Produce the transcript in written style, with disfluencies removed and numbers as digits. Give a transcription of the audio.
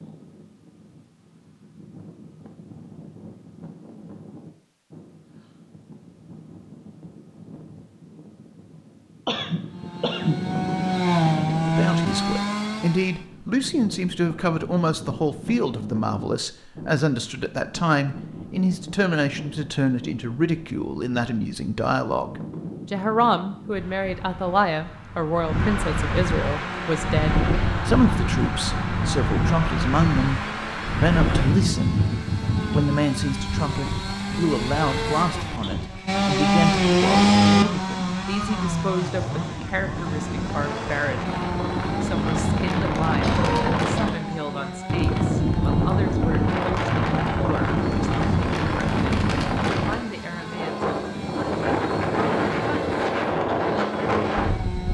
Bounty Square. Indeed, Lucian seems to have covered almost the whole field of the marvellous, as understood at that time, in his determination to turn it into ridicule in that amusing dialogue. Jehoram, who had married Athaliah, a royal princess of Israel, was dead. Some of the troops, several trumpeters among them, ran up to listen. When the man ceased to trumpet, blew a loud blast upon it, and began to quarrel. These he disposed of with the characteristic barbarity. Some were skinned alive, and some impaled on stakes, while others were encroached on the floor, which the people erected. To find the Arameans